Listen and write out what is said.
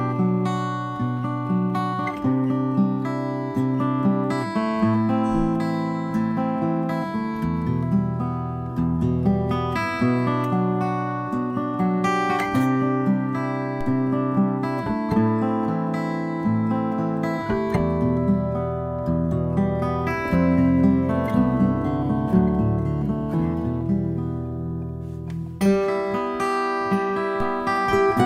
(no speech)